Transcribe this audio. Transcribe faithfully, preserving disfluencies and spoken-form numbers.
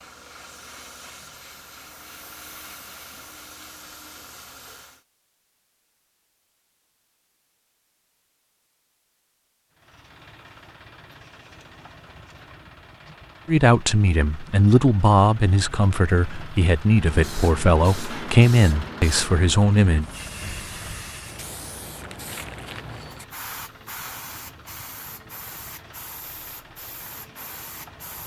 Hurried out to meet him, and little Bob and his comforter, he had need of it, poor fellow, came in, place for his own image.